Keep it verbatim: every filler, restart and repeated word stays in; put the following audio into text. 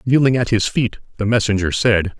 Kneeling at his feet, the messenger said,